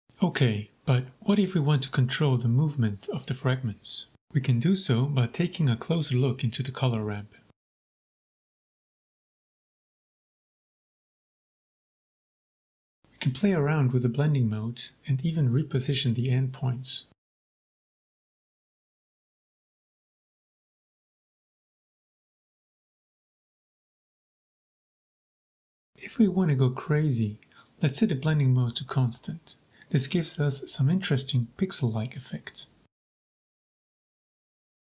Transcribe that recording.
Okay, but what if we want to control the movement of the fragments? We can do so by taking a closer look into the color ramp. We can play around with the blending mode and even reposition the endpoints. If we want to go crazy, let's set the blending mode to constant. This gives us some interesting pixel-like effect.